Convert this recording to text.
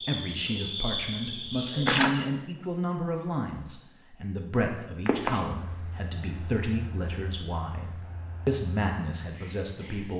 Every sheet of parchment must contain an equal number of lines, and the breadth of each column had to be 30 letters wide. This madness had possessed the people